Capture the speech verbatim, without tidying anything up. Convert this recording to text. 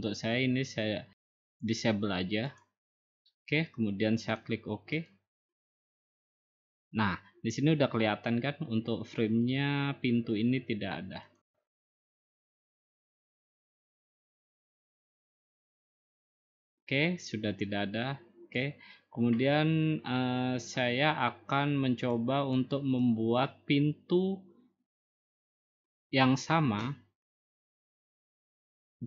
Untuk saya ini saya disable aja. Oke, kemudian saya klik OK. Nah, di sini udah kelihatan kan untuk frame-nya pintu ini tidak ada. Oke, sudah tidak ada. Oke, kemudian uh, saya akan mencoba untuk membuat pintu yang sama